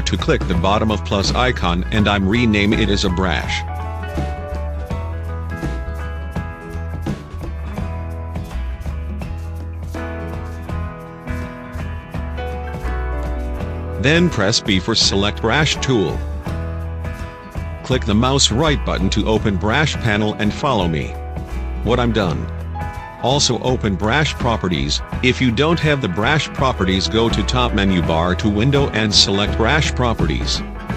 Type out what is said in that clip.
to click the bottom of plus icon and I'm rename it as a brush. Then press B for select brush tool. Click the mouse right button to open brush panel and follow me. What I'm done. Also open brush properties. If you don't have the brush properties, go to top menu bar to window and select brush properties.